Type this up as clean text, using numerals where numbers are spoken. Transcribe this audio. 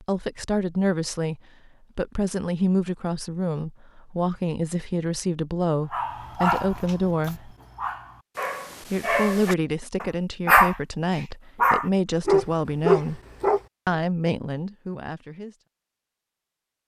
Ulfric started nervously, but presently he moved across the room, walking as if he had received a blow, and to open the door. "You're at full liberty to stick it into your paper tonight. It may just as well be known. I'm Maitland, who after his time..."